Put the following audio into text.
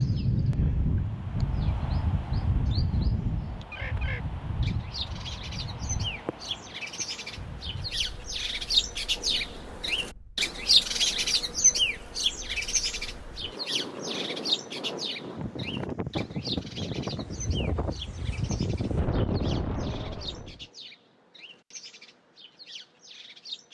(no speech)